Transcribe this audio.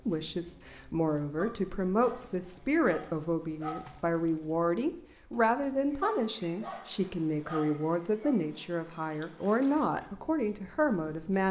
wishes, moreover, to promote the spirit of obedience by rewarding rather than punishing. She can make her rewards of the nature of higher or not, according to her mode of management.